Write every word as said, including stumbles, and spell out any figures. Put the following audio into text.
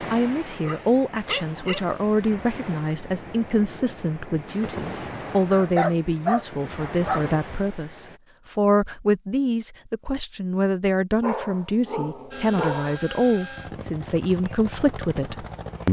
I omit here all actions which are already recognized as inconsistent with duty, although they may be useful for this or that purpose. For with these, the question whether they are done from duty cannot arise at all, since they even conflict with it.